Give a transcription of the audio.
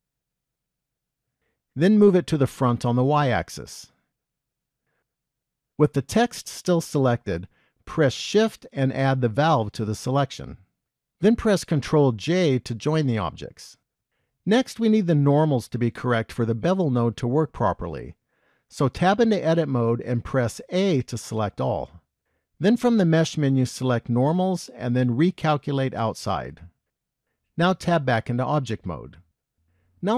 Then move it to the front on the Y-axis. With the text still selected, press Shift and add the valve to the selection. Then press Ctrl-J to join the objects. Next, we need the normals to be correct for the bevel node to work properly. So tab into Edit mode and press A to select all. Then from the Mesh menu, select Normals and then Recalculate Outside. Now tab back into Object mode.